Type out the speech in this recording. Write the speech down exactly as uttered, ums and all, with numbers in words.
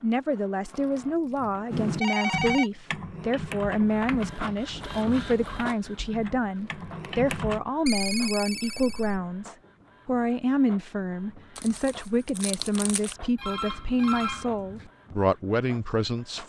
Nevertheless, there was no law against a man's belief. Therefore, a man was punished only for the crimes which he had done. Therefore, all men were on equal grounds. For I am infirm, and such wickedness among this people doth pain my soul. Brought wedding presents